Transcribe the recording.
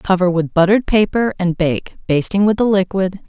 Cover with buttered paper and bake, basting with the liquid.